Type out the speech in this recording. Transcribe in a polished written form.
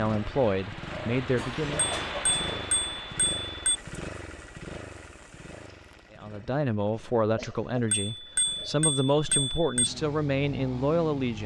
now employed, made their beginning on the dynamo for electrical energy. Some of the most important still remain in loyal allegiance